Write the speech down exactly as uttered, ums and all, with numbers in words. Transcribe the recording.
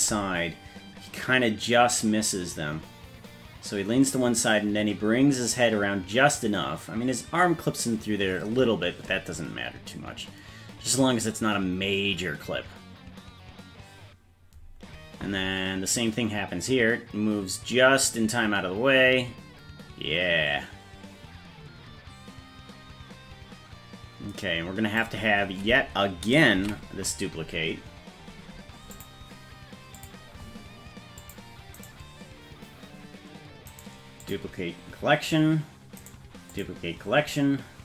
side. He kind of just misses them. So he leans to one side, and then he brings his head around just enough. I mean, his arm clips in through there a little bit, but that doesn't matter too much. Just as long as it's not a major clip. And then the same thing happens here. It moves just in time out of the way. Yeah. Okay, and we're going to have to have, yet again, this duplicate. Duplicate collection. Duplicate collection.